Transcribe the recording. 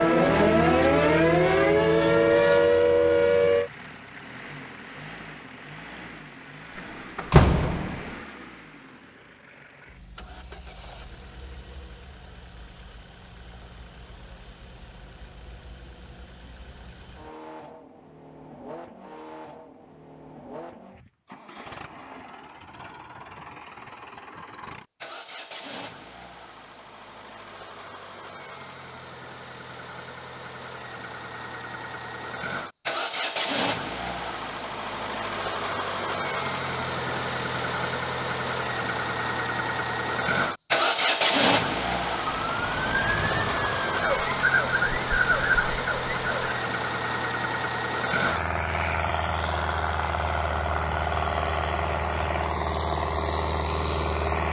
(no speech)